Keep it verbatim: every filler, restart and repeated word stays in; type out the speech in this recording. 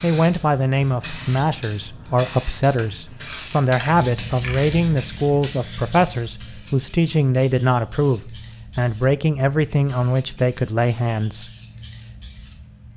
They went by the name of smashers or upsetters from their habit of raiding the schools of professors whose teaching they did not approve and breaking everything on which they could lay hands.